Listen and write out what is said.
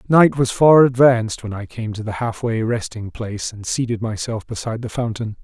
Night was far advanced when I came to the halfway resting place and seated myself beside the fountain.